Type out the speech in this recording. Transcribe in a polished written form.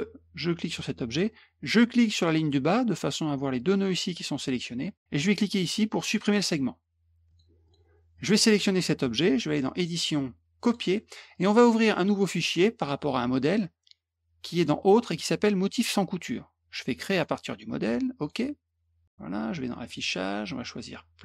je clique sur cet objet, je clique sur la ligne du bas de façon à avoir les deux nœuds ici qui sont sélectionnés, et je vais cliquer ici pour supprimer le segment. Je vais sélectionner cet objet, je vais aller dans Édition, Copier, et on va ouvrir un nouveau fichier par rapport à un modèle qui est dans Autre et qui s'appelle Motif sans couture. Je fais Créer à partir du modèle, OK. Voilà, je vais dans Affichage, on va choisir